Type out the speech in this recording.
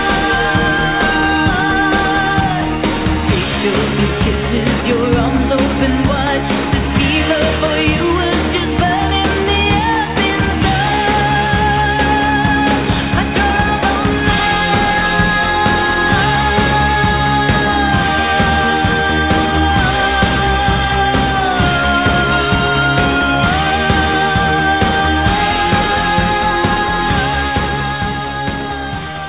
(no speech)